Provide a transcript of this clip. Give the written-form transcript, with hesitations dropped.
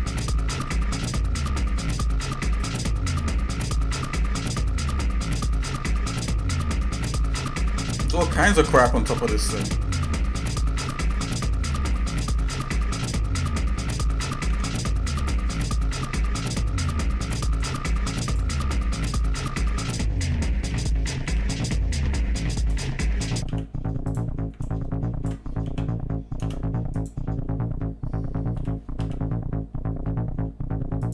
There's all kinds of crap on top of this thing.